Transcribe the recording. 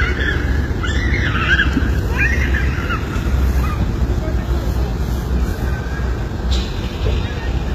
(no speech)